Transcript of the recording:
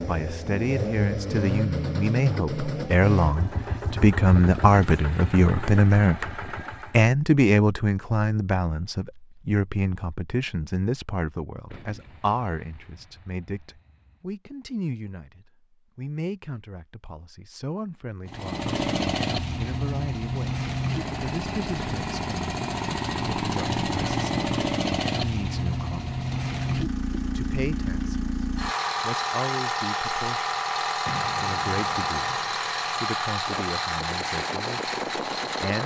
By a steady adherence to the Union we may hope, ere long, to become the arbiter of Europe and America, and to be able to incline the balance of European competitions in this part of the world as our interests may dictate. We continue united, we may counteract a policy so unfriendly to our customers in a variety of ways. For this position of necessary needs no comment. To pay taxes must always be proportional, in a great degree, to the quantity of money in circulation, and